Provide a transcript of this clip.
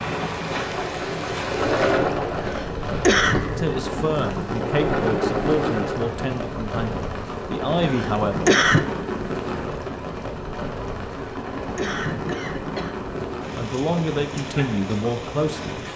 It is firm and capable of supporting its more tender companion. The ivy, however, and the longer they continue, the more closely